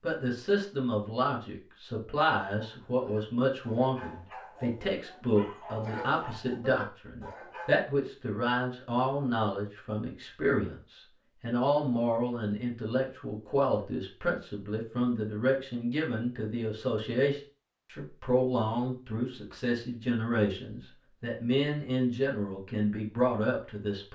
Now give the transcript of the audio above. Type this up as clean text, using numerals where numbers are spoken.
But the system of logic supplies what was much wanted, a text-book of the opposite doctrine, that which derives all knowledge from experience, and all moral and intellectual qualities principally from the direction given to the association, prolonged through successive generations, that men in general can be brought up to this